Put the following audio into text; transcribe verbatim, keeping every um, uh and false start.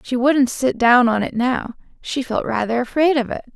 She wouldn't sit down on it now. She felt rather afraid of it.